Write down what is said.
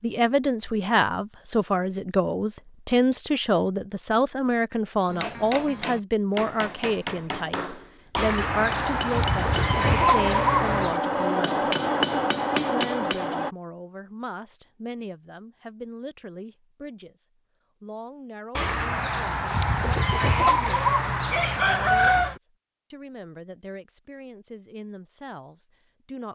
The evidence we have, so far as it goes, tends to show that the South American fauna always has been more archaic in type than the Arctic woodpecker of the same chronological level. These land bridges, moreover, must, many of them, have been literally bridges, long, narrow to remember that their experiences in themselves do not